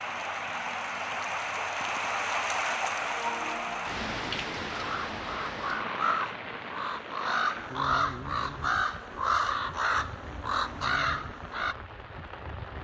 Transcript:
(no speech)